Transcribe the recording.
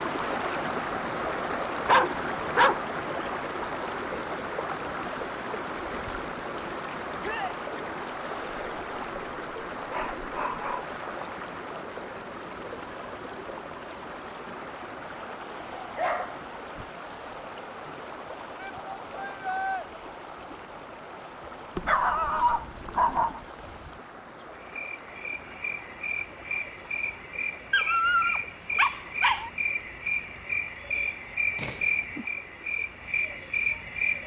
(no speech)